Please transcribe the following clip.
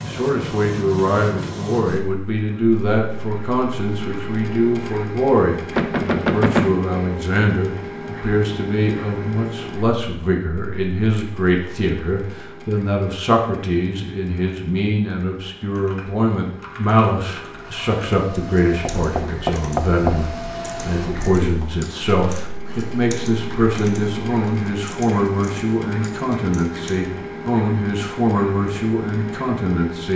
shortest way to arrive at glory would be to do that for conscience which we do for glory. The virtue of Alexander appears to be of much less vigor in his great theatre than that of Socrates in his mean and obscure employment. Malice sucks up the greatest part of its own venom and poisons itself. It makes this person disown his former virtue and continency.